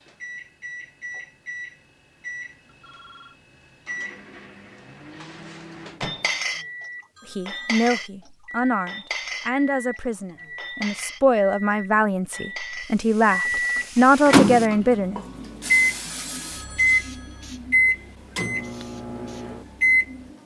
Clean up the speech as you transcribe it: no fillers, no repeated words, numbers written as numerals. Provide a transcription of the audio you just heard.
He, Milhi, unarmed, and as a prisoner, in the spoil of my valiancy, and he laughed, not altogether in bitterness.